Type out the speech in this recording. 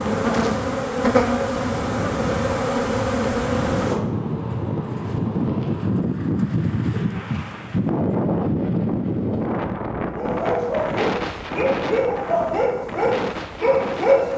(no speech)